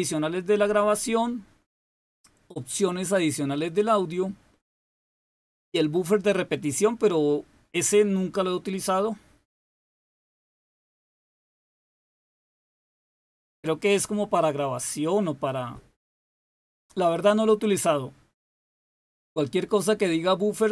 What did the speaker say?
adicionales de la grabación, opciones adicionales del audio y el buffer de repetición, pero ese nunca lo he utilizado. Creo que es como para grabación o para... La verdad no lo he utilizado. Cualquier cosa que diga buffer